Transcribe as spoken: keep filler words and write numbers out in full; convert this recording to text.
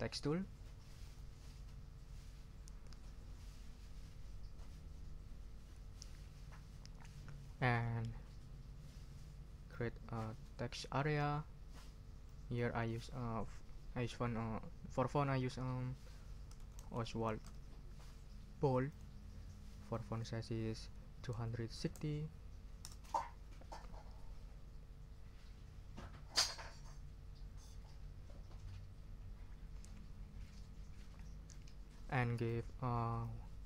text tool, and create a text area. Here I use uh I use font uh, for font I use um Oswald Bold. For font size is two hundred sixty. And give uh,